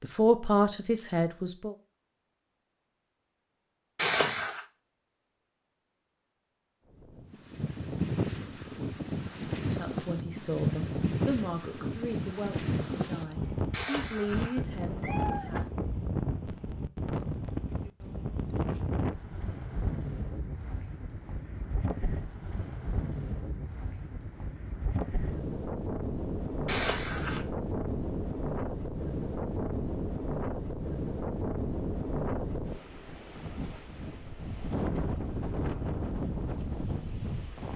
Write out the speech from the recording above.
The forepart of his head was bald. When he saw them, though Margaret could read the welcome in his eye. He was leaning his head upon his hand.